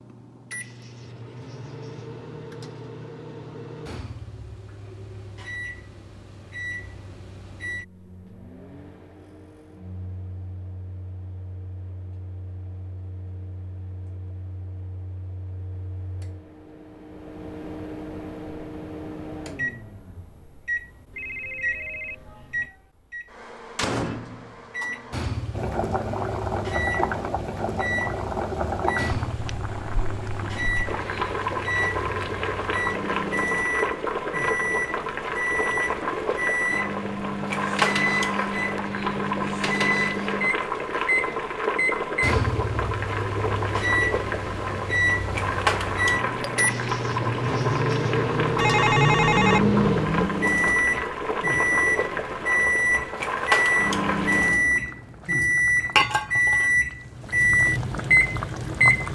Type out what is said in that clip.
(no speech)